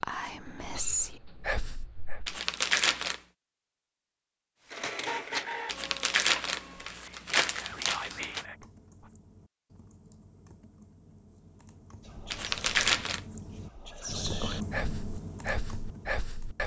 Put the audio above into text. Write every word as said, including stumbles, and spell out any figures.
I miss you. F.